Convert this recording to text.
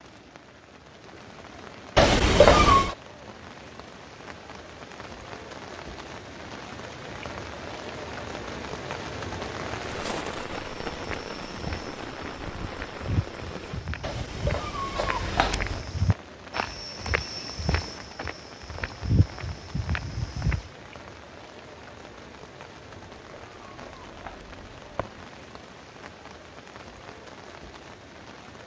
(no speech)